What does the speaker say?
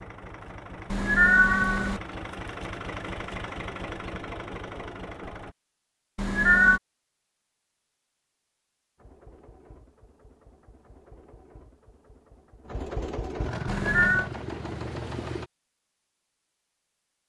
(no speech)